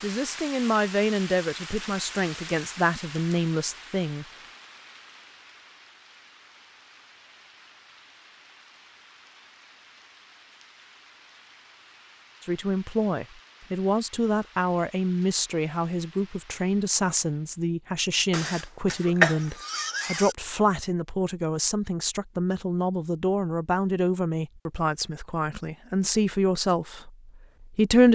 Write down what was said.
resisting in my vain endeavour to pit my strength against that of the nameless thing. To employ. It was to that hour a mystery how his group of trained assassins, the Hashishin, had quitted England. I dropped flat in the portico as something struck the metal knob of the door and rebounded over me, replied Smith quietly, and see for yourself. He turned